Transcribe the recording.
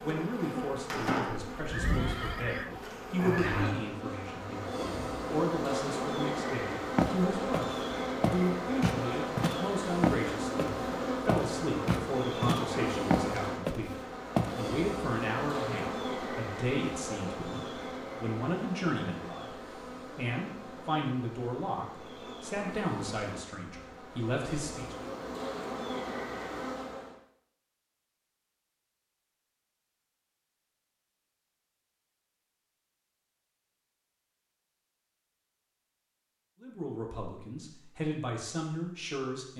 When really forced to leave his precious books for bed, he would repeat the information he learned, or the lessons for the next day, to his wife, who usually, most ungraciously, fell asleep before the conversation was half complete. He waited for an hour and a half, a day it seemed to him, when one of the journeymen arrived, and, finding the door locked, sat down beside the stranger. He left his seat. Liberal Republicans, headed by Sumner, Schurz,